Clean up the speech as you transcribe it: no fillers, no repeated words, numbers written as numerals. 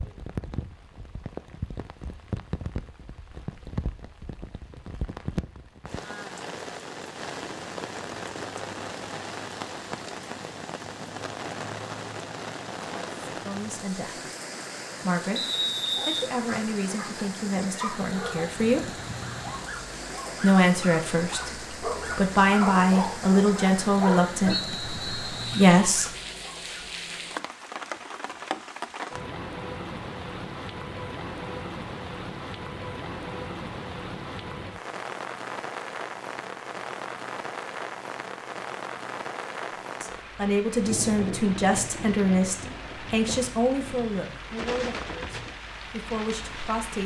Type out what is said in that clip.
And death. Margaret, had you ever any reason for thinking that Mr. Thornton cared for you? No answer at first, but by and by, a little gentle, reluctant, yes. Unable to discern between jest and earnest, anxious only for a look, a word of hers, before which to cross